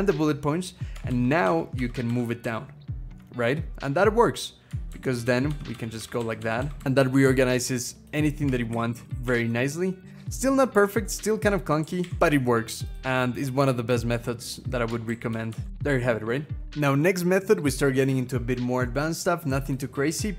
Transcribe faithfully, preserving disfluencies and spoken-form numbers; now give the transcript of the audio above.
the bullet points, and now you can move it down, right? And that works, because then we can just go like that, and that reorganizes anything that you want very nicely. Still not perfect, still kind of clunky, but it works, and is one of the best methods that I would recommend. There you have it, right? Now, next method, we start getting into a bit more advanced stuff, nothing too crazy,